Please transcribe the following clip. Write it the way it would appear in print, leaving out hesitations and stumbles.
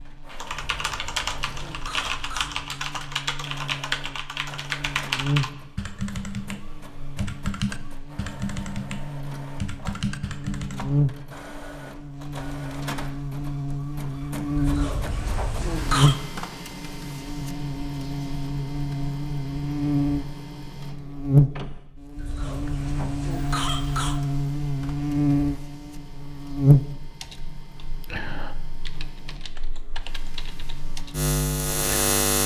(no speech)